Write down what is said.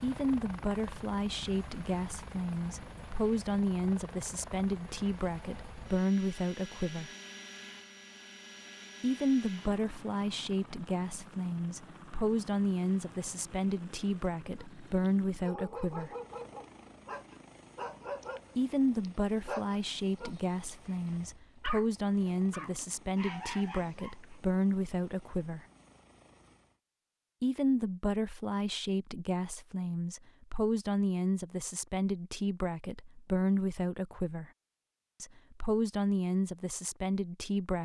Even the butterfly-shaped gas flames posed on the ends of the suspended T-bracket burned without a quiver. Even the butterfly-shaped gas flames posed on the ends of the suspended T-bracket burned without a quiver. Even the butterfly-shaped gas flames posed on the ends of the suspended T-bracket burned without a quiver. Even the butterfly-shaped gas flames posed on the ends of the suspended T-bracket burned without a quiver. Posed on the ends of the suspended T-bracket